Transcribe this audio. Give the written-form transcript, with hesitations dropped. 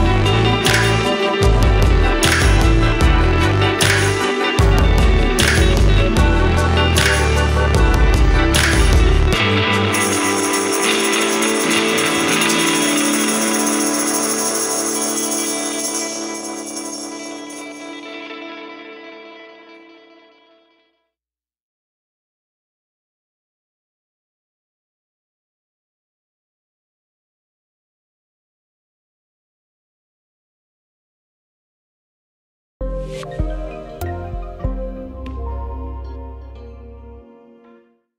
(no speech)